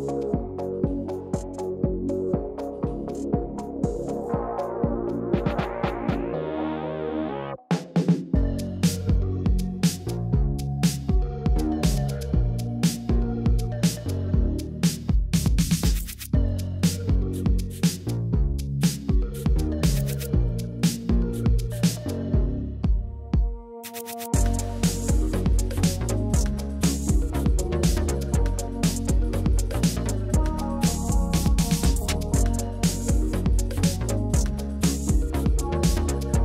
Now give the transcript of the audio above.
(no speech)